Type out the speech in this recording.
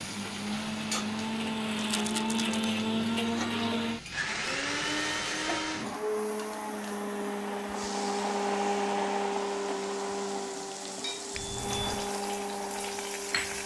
(no speech)